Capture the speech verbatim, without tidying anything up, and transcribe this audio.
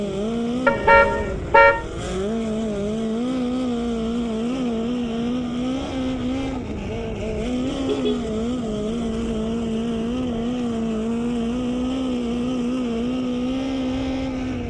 (no speech)